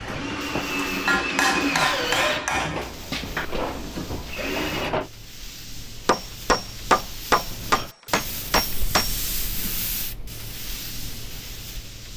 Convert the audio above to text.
(no speech)